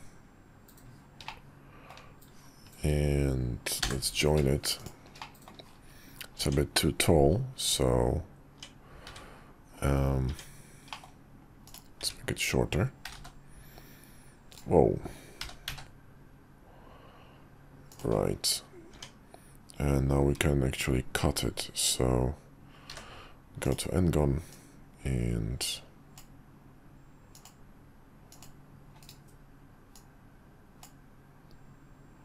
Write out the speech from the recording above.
And let's join it. It's a bit too tall, so let's make it shorter. Whoa. Right. And now we can actually cut it. So go to Ngon and